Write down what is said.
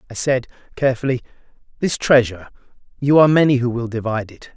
I said carefully, "This treasure, you are many who will divide it.